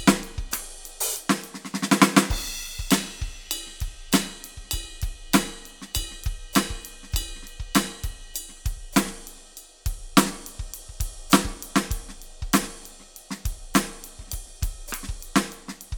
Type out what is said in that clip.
(no speech)